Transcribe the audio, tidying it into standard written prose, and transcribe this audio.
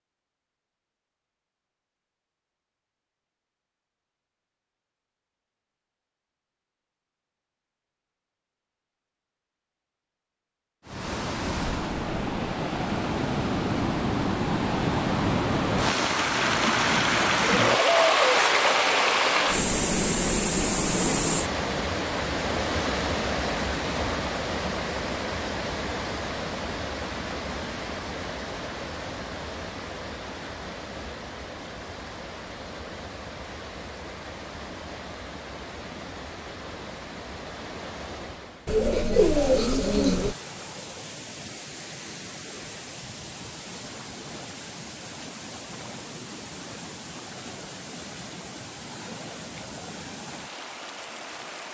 (no speech)